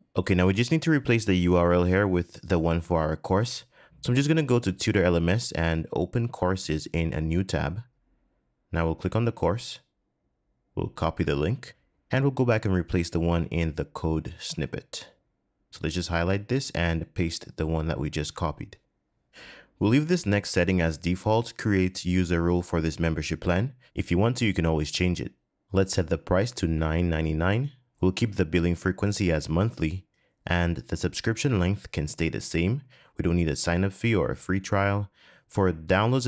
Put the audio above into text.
Okay, now we just need to replace the URL here with the one for our course. So I'm just going to go to Tutor LMS and open courses in a new tab. Now we'll click on the course. We'll copy the link and we'll go back and replace the one in the code snippet. So let's just highlight this and paste the one that we just copied. We'll leave this next setting as default, create user rule for this membership plan. If you want to, you can always change it. Let's set the price to $9.99. We'll keep the billing frequency as monthly and the subscription length can stay the same. We don't need a sign-up fee or a free trial. For downloads